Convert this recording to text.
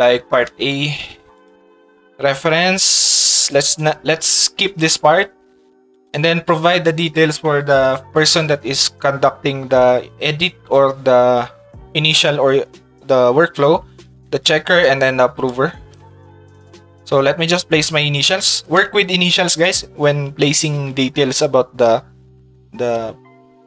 like part A reference. Let's skip this part and then provide the details for the person that is conducting the edit or the initial or the workflow, the checker and then the approver. So let me just place my initials. Work with initials, guys, when placing details about the